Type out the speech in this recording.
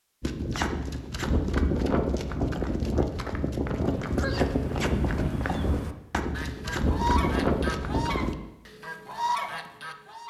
(no speech)